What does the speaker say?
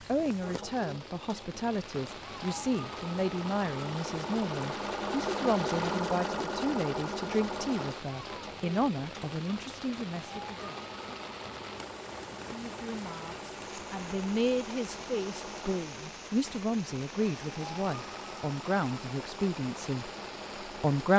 Owing a return for hospitalities received from Lady Myrie and Mrs. Norman, Mrs. Romsey had invited the two ladies to drink tea with her, in honour of an interesting domestic event. These remarks, and they made his face burn. Mr. Romsey agreed with his wife on grounds of expediency, on grounds